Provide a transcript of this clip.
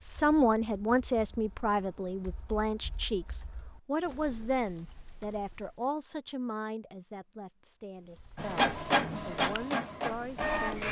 Someone had once asked me privately, with blanched cheeks, what it was then that, after all such a mind as that left standing fast, the one starry planet